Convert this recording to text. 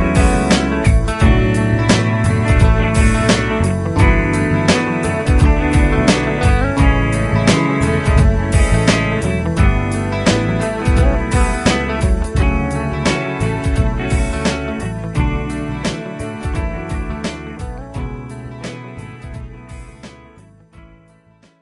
(no speech)